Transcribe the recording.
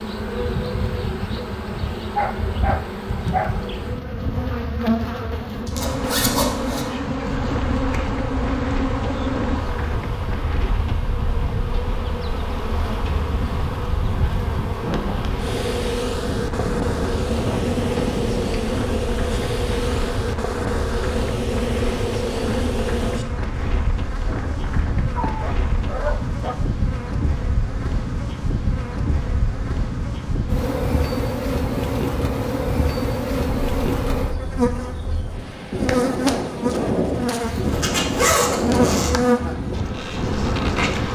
(no speech)